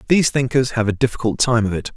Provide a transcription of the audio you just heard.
These thinkers have a difficult time of it.